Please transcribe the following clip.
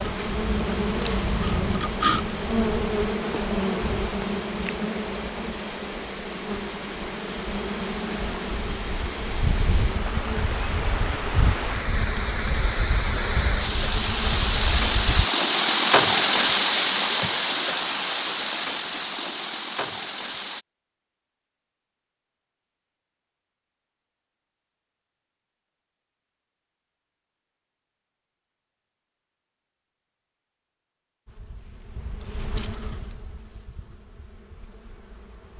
(no speech)